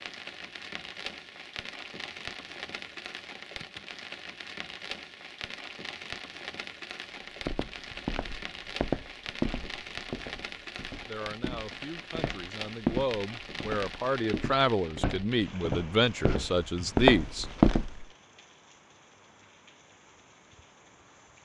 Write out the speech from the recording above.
There are now few countries on the globe where a party of travelers could meet with adventures such as these.